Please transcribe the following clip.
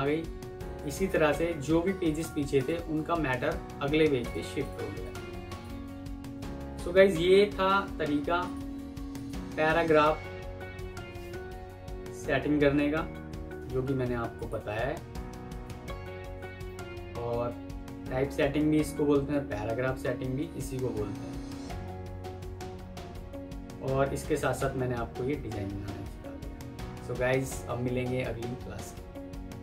आ गई। इसी तरह से जो भी पेजेस पीछे थे उनका मैटर अगले पेज पे शिफ्ट हो गया। सो गाइज ये था तरीका पैराग्राफ सेटिंग करने का जो कि मैंने आपको बताया है। और टाइप सेटिंग भी इसको बोलते हैं, पैराग्राफ सेटिंग भी इसी को बोलते हैं। और इसके साथ साथ मैंने आपको ये डिजाइन बनाना सिखा दिया। सो गाइज अब मिलेंगे अगली क्लास में।